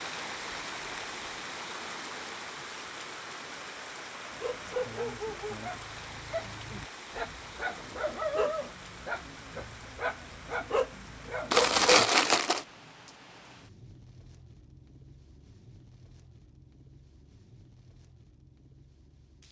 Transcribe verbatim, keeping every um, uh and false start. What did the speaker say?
Ayan, ayan.